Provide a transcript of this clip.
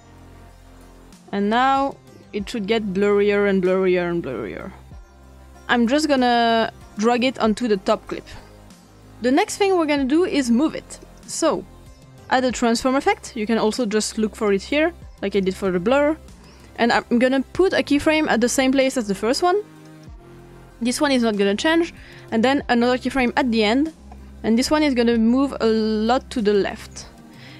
And now it should get blurrier and blurrier and blurrier. I'm just gonna drag it onto the top clip. The next thing we're gonna do is move it. So, add a transform effect. You can also just look for it here, like I did for the blur. And I'm gonna put a keyframe at the same place as the first one. This one is not gonna change. And then another keyframe at the end. And this one is gonna move a lot to the left.